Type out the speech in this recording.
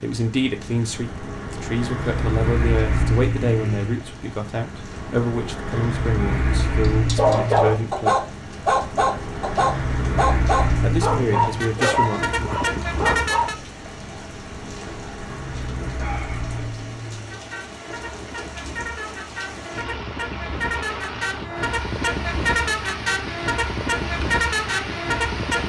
It was indeed a clean sweep. The trees were cut to the level of the earth to wait the day when their roots would be got out, over which the coming spring was filled with verdant flood. At this period, as we have just remarked,